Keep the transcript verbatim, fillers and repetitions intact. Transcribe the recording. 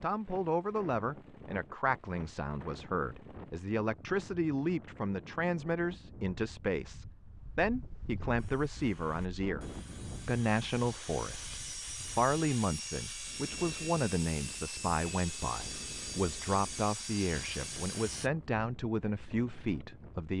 Tom pulled over the lever, and a crackling sound was heard as the electricity leaped from the transmitters into space. Then he clamped the receiver on his ear. A national forest. Farley Munson, which was one of the names the spy went by, was dropped off the airship when it was sent down to within a few feet of the